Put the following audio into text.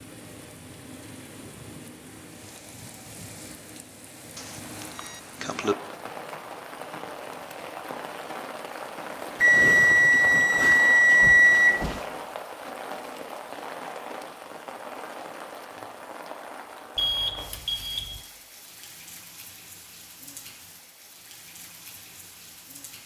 Couple of